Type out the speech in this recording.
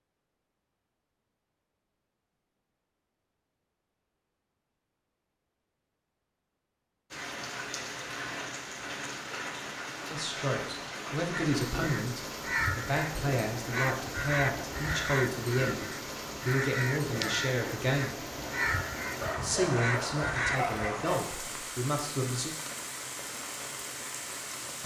Strokes. Whoever could his opponent, the bad player has the right to play out each hole to the end. He will get more than his share of the game. C1 is not to take away a goal. We must